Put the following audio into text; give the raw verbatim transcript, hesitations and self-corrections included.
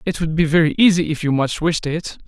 It would be very easy if you much wished it.